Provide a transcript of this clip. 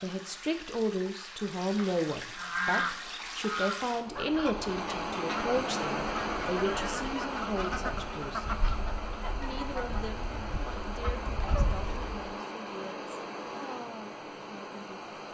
They had strict orders to harm no one, but should they find any attempting to approach them, they were to seize and hold such person, that neither of them might dare to ask Dr. Holmes for words. Ah, my Edith!